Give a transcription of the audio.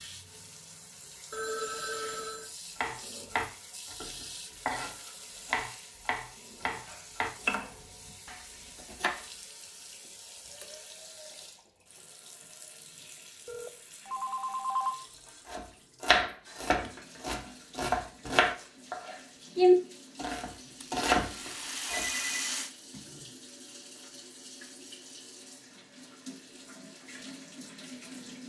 (no speech)